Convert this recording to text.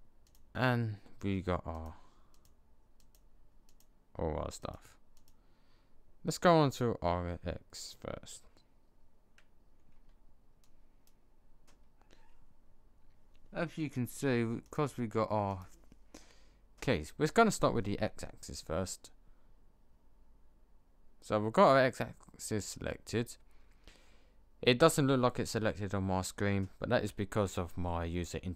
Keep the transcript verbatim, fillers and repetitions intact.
And we got our all our stuff. Let's go on to R X first. As you can see, because we got our case, we're going to start with the x-axis first. So we've got our x-axis selected. It doesn't look like it's selected on my screen, but that is because of my user interface